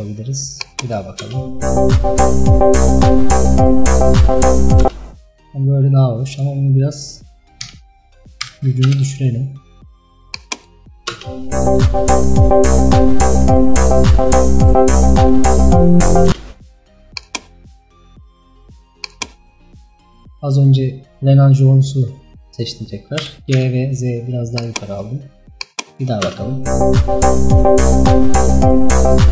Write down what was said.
yapabiliriz. Bir daha bakalım. Böyle daha hoş ama bunu biraz gücünü düşürelim. Az önce Lennon Jones'u seçtim tekrar. G ve Z biraz daha yukarı aldım. Bir daha bakalım.